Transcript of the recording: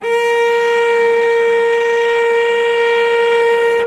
(no speech)